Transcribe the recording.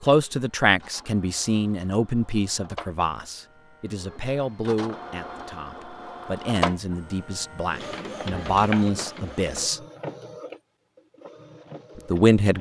Close to the tracks can be seen an open piece of the crevasse. It is a pale blue at the top, but ends in the deepest black, in a bottomless abyss. The wind had